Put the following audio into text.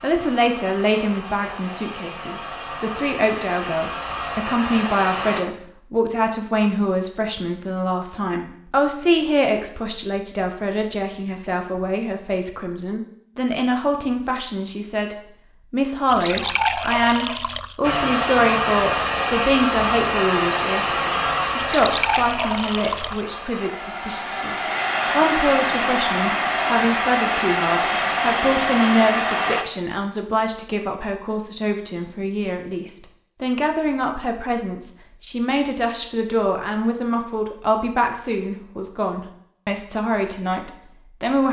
A little later, laden with bags and suitcases, the 3 Oakdale girls, accompanied by Elfreda, walked out of Wayne Hall as freshmen for the last time. "Oh, see here!" expostulated Elfreda, jerking herself away, her face crimson. Then in a halting fashion she said, "Miss Harlowe, I am awfully sorry for being so hateful all this year." She stopped, biting her lip, which quivered suspiciously. One poor little freshman, having studied too hard, had brought on a nervous affliction and was obliged to give up her course at Overton for a year at least. Then gathering up her presents, she made a dash for the door and with a muffled "I'll be back soon," was gone. "I promised to hurry to night. Then we will